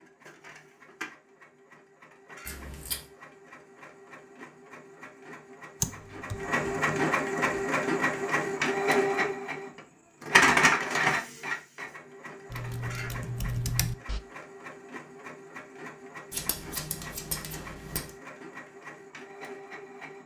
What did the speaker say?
(no speech)